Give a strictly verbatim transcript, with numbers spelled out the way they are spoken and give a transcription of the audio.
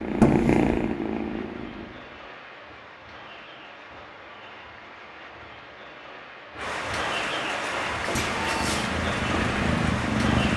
(no speech)